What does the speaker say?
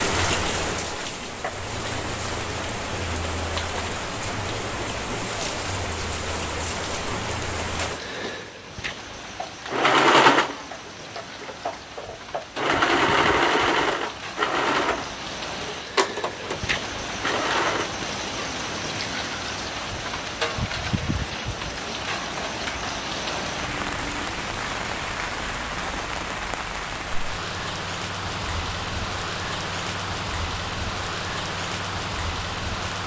(no speech)